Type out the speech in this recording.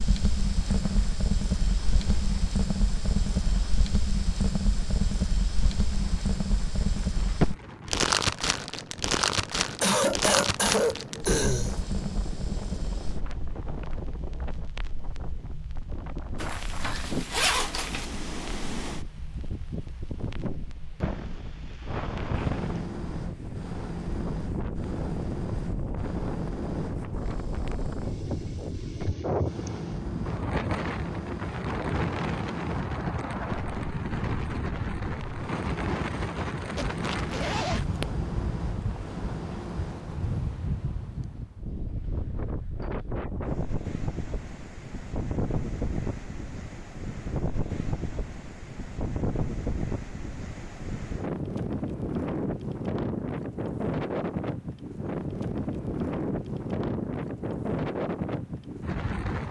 (no speech)